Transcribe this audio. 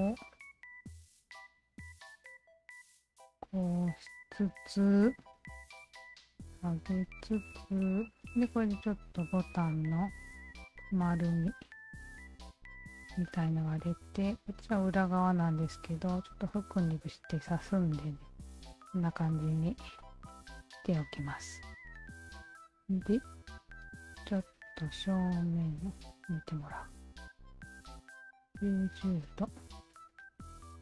こうしつつ、上げつつ、で、これでちょっとボタンの丸みたいのが出て、こっちは裏側なんですけど、ちょっとフックにして刺すんでね、こんな感じにしておきます。で、ちょっと正面を見てもらう。90度。